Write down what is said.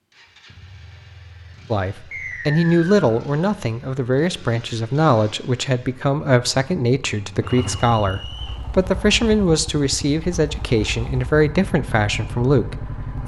life, and he knew little or nothing of the various branches of knowledge which had become of second nature to the Greek scholar. But the fisherman was to receive his education in a very different fashion from Luke,